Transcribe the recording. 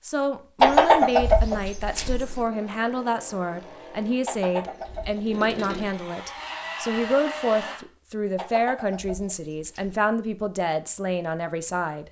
So Merlin bade a knight that stood afore him handle that sword, and he essayed, and he might not handle it. So he rode forth through the fair countries and cities, and found the people dead, slain on every side.